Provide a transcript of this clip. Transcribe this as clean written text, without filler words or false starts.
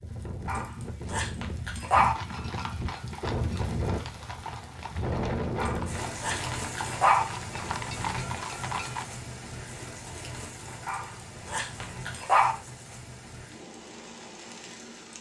(no speech)